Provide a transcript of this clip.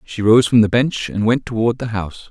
She rose from the bench and went toward the house.